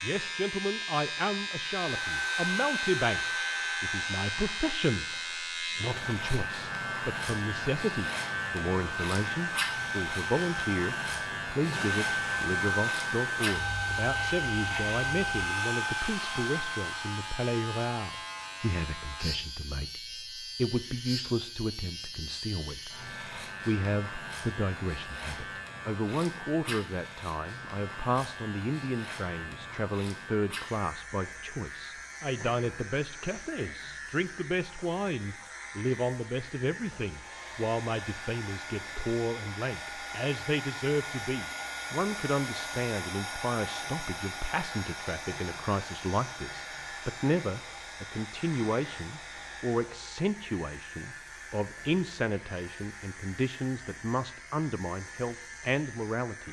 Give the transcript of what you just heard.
Yes, gentlemen, I am a charlatan, a mountebank. It is my profession. Not from choice, but from necessity. For more information, or to volunteer, please visit LibriVox.org. About 7 years ago, I met him in one of the principal restaurants in the Palais Royal. We had a confession to make. It would be useless to attempt concealment. We have the digression habit. Over 1/4 of that time, I have passed on the Indian trains travelling 3rd class by choice. I dine at the best cafes, drink the best wine, live on the best of everything, while my defamers get tall and lank, as they deserve to be. One could understand an entire stoppage of passenger traffic in a crisis like this, but never a continuation or accentuation of insanitation and conditions that must undermine health and morality.